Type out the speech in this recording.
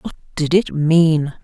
What did it mean?